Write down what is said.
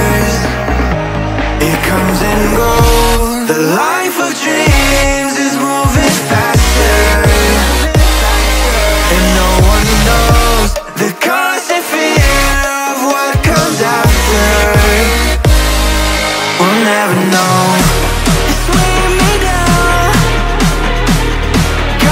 It comes and goes. The life of dreams is moving faster, and no one knows the constant fear of what comes after. We'll never know.